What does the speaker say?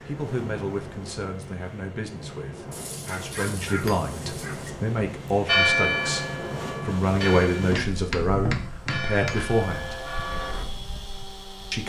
People who meddle with concerns they have no business with are strangely blind. They make odd mistakes, from running away with notions of their own, prepared beforehand. She